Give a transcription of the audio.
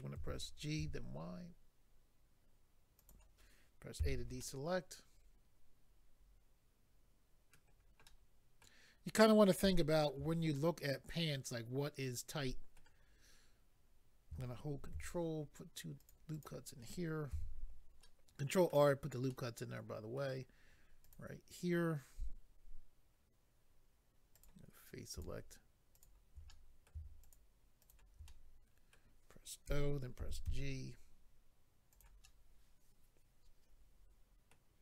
When I press G, then Y. Press A to deselect. You kind of want to think about when you look at pants, like what is tight. I'm going to hold Control, put 2 loop cuts in here. Control R, put the loop cuts in there, by the way. Right here. Face select. Press O, then press G.